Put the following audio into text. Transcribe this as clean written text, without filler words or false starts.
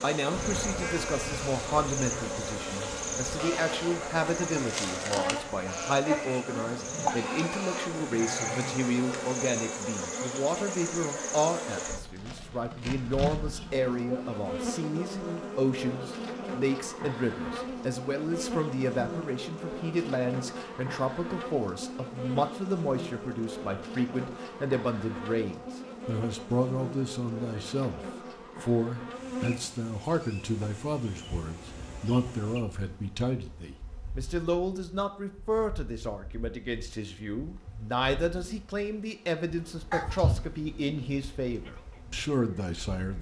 I now proceed to discuss this more fundamental position as to the actual habitability of Mars by a highly organized and intellectual race of material organic beings. The water vapor of our atmospheres thrive the enormous area of our seas, oceans, lakes, and rivers, as well as from the evaporation from heated lands and tropical forests of much of the moisture produced by frequent and abundant rains. Thou hast brought all this on thyself, for hadst thou hearkened to thy father's words, naught thereof had betided thee. Mr. Lowell does not refer to this argument against his view, neither does he claim the evidence of spectroscopy in his favor. Assured thy sire